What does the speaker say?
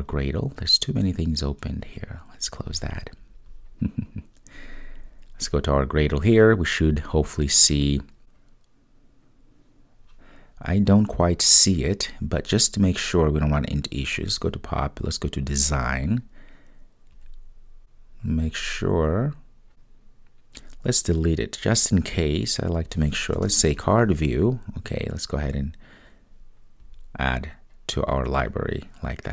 Gradle. There's too many things opened here. Let's close that. Let's go to our Gradle here. We should hopefully see. I don't quite see it, but just to make sure we don't run into issues, go to Pop. Let's go to Design. Make sure. Let's delete it just in case. I like to make sure. Let's say Card View. Okay, let's go ahead and add to our library like that.